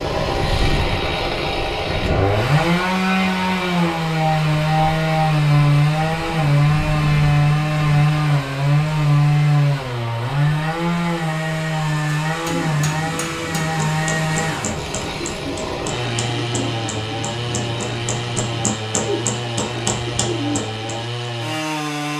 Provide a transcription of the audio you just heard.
(no speech)